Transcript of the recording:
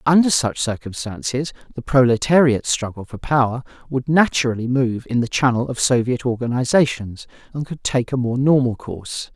Under such circumstances, the proletariat's struggle for power would naturally move in the channel of Soviet organizations and could take a more normal course.